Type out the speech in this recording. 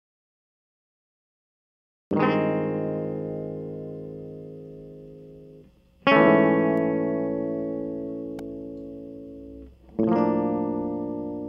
(no speech)